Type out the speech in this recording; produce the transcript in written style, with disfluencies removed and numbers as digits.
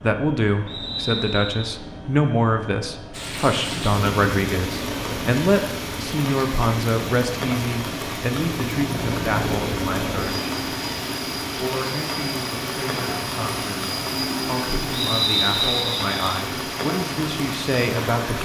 "That will do," said the Duchess. "No more of this. Hush, Donna Rodriguez, and let Senor Panza rest easy and leave the treatment of Dapple in my charge. For next week is the prayer of conference. I'll put him on the apple of my eye. What is this you say about the